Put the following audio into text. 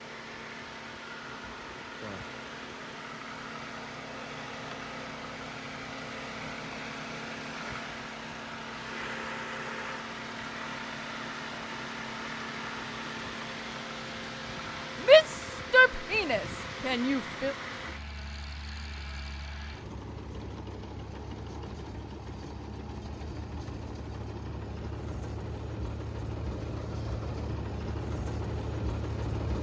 Mr. Penis, can you feel...